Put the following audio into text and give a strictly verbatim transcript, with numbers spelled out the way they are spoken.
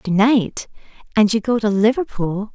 Good night. And you go to Liverpool